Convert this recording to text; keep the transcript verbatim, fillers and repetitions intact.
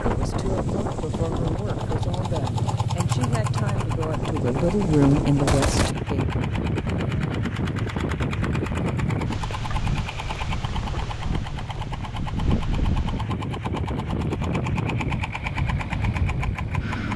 It was two o'clock before her work was all done, and she had time to go up to the little room in the west gable.